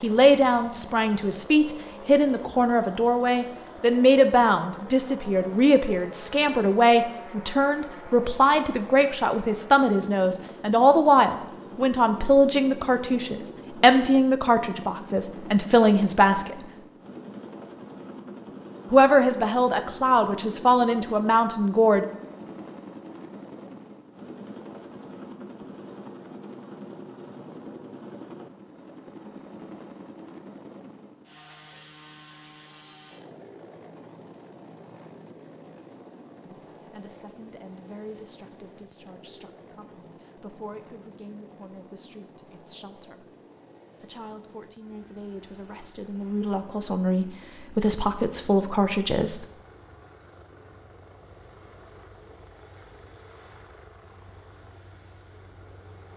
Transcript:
He lay down, sprang to his feet, hid in the corner of a doorway, then made a bound, disappeared, reappeared, scampered away, returned, replied to the grape-shot with his thumb at his nose, and all the while went on pillaging the cartouches, emptying the cartridge boxes, and filling his basket. Whoever has beheld a cloud which has fallen into a mountain gorge and a second and very destructive discharge struck the company before it could regain the corner of the street, its shelter. A child 14 years of age was arrested in the Rue de la Cossonnerie with his pockets full of cartridges.